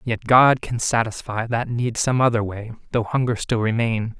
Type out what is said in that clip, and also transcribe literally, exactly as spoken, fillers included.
Yet God can satisfy that need some other way, though hunger still remain.